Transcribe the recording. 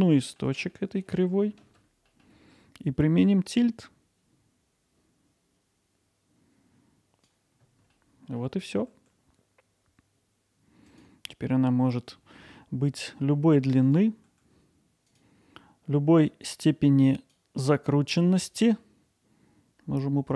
из точек этой кривой и применим тильт. Вот и все. Теперь она может быть любой длины, любой степени закрученности. Можем управлять.